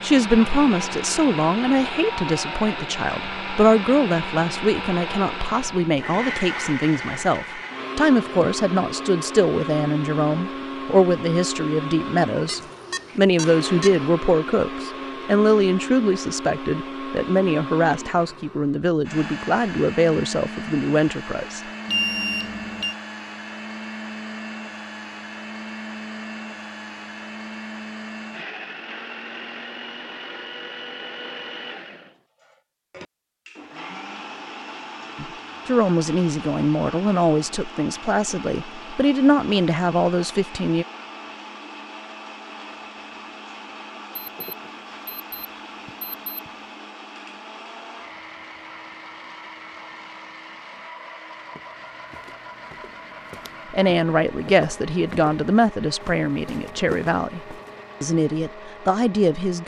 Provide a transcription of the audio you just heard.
She has been promised it so long, and I hate to disappoint the child, but our girl left last week, and I cannot possibly make all the cakes and things myself. Time, of course, had not stood still with Anne and Jerome, or with the history of Deep Meadows. Many of those who did were poor cooks, and Lillian shrewdly suspected that many a harassed housekeeper in the village would be glad to avail herself of the new enterprise. Jerome was an easygoing mortal and always took things placidly, but he did not mean to have all those 15 years. And Anne rightly guessed that he had gone to the Methodist prayer meeting at Cherry Valley. As an idiot, the idea of his